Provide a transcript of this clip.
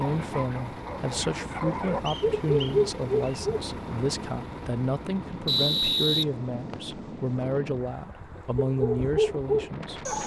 and family have such frequent opportunities of license of this kind that nothing can prevent purity of manners, were marriage allowed, among the nearest relations,